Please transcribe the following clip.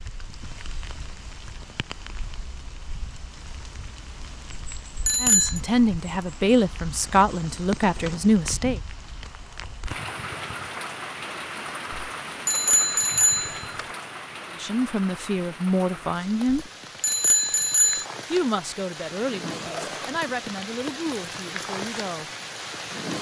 Hans intending to have a bailiff from Scotland to look after his new estate. From the fear of mortifying him. You must go to bed early, my dear, and I recommend a little gruel to you before you go.